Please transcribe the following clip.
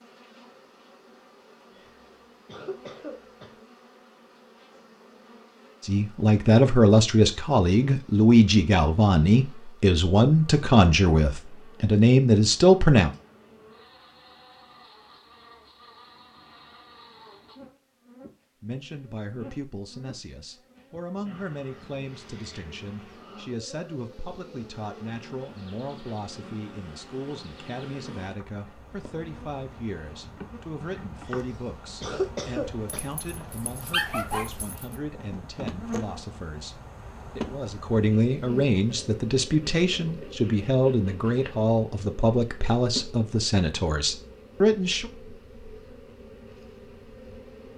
like that of her illustrious colleague, Luigi Galvani, is one to conjure with, and a name that is still pronounced. Mentioned by her pupil Synesius, or among her many claims to distinction, she is said to have publicly taught natural and moral philosophy in the schools and academies of Attica for 35 years, to have written 40 books, and to have counted among her pupils 110 philosophers. It was accordingly arranged that the disputation should be held in the great hall of the public palace of the Senators. Written